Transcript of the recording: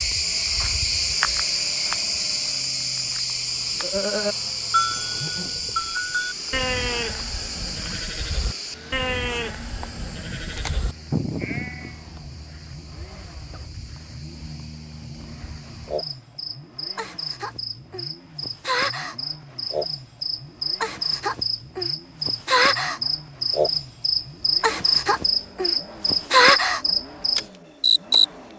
(no speech)